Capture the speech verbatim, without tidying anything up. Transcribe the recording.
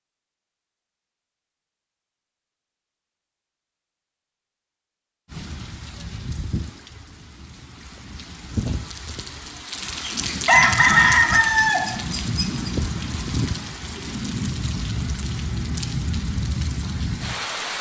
(no speech)